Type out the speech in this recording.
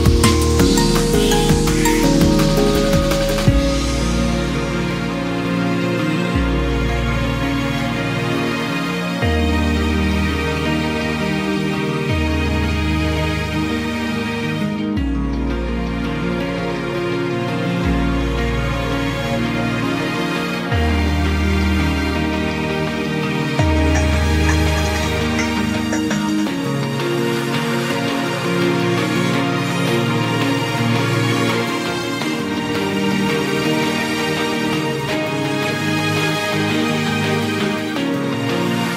(no speech)